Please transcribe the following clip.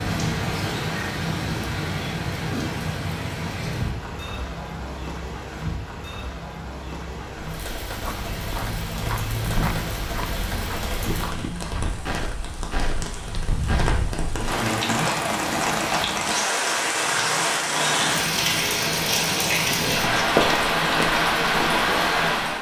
(no speech)